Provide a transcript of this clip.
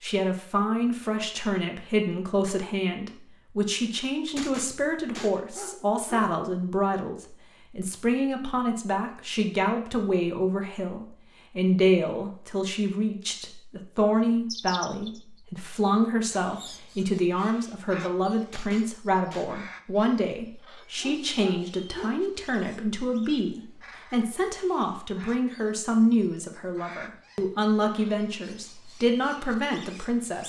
She had a fine, fresh turnip hidden close at hand, which she changed into a spirited horse, all saddled and bridled, and springing upon its back, she galloped away over hill and dale till she reached the thorny valley and flung herself into the arms of her beloved Prince Ratibor. One day, she changed a tiny turnip into a bee and sent him off to bring her some news of her lover. Unlucky ventures did not prevent the princess